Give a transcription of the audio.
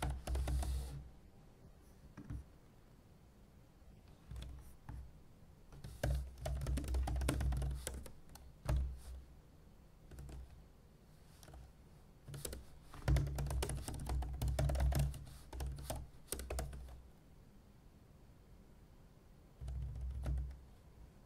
(no speech)